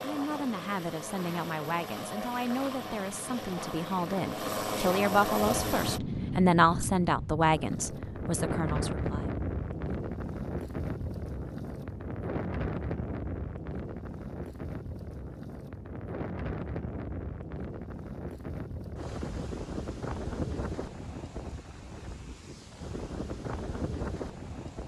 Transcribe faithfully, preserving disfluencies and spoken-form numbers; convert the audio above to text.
I'm not in the habit of sending out my wagons until I know that there is something to be hauled in. Kill your buffaloes first, and then I'll send out the wagons, was the colonel's reply.